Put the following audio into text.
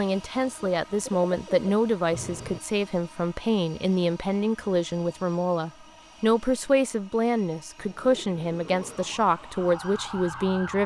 intensely at this moment that no devices could save him from pain in the impending collision with Romola. No persuasive blandness could cushion him against the shock towards which he was being driven.